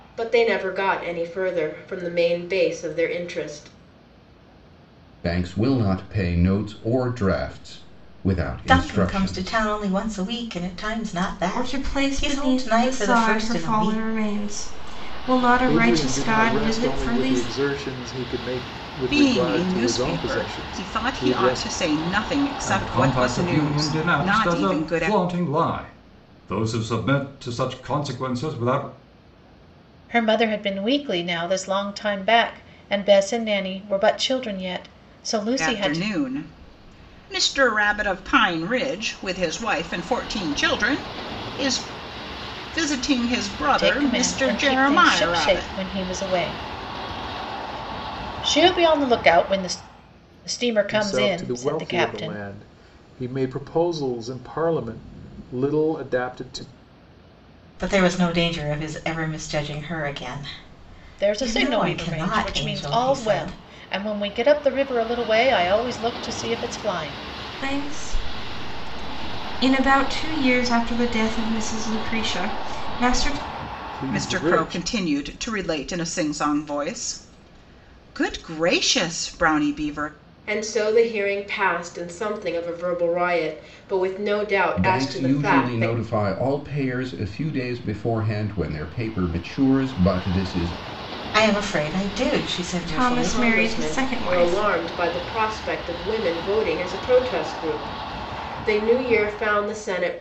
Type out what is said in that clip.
But they never got any further from the main base of their interest. Banks will not pay notes or drafts without instructions. Duncan comes to town only once a week, and at times not that. Or to place beneath the sod her fallen remains. Will not a righteous God visit for these exertions he could make with being a newspaper? He thought he ought to say nothing except what was news, not even good flaunting lie. Those who submit to such consequences without... Her mother had been weakly now this long time back, and Bess and Nanny were but children yet, so Lucy had to... Mr. Rabbit of Pine Ridge, with his wife and 14 children, is visiting his brother, Mr. Jeremiah Rabbit, when he was away. She'll be on the lookout when the steamer comes in, said the captain. He made proposals in Parliament, little adapted to... But there was no danger of his ever misjudging her again. There's a signal we've arranged, which means all's well. And when we get up the river a little way, I always look to see if it's flying. Thanks. In about 2 years after the death of Mrs. Lucretia, Mr. Crow continued to relate in a sing-song voice. Good gracious, Brownie Beaver. And so the hearing passed in something of a verbal riot, but with no doubt as to the fact that... usually notify all payers a few days beforehand when their paper matures, but this is... I am afraid I did, she said. Thomas married his second wife. Were alarmed by the prospect of women voting as a protest group. The new year found the Senate